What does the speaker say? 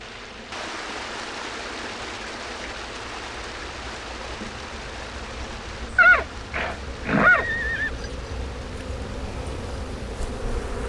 (no speech)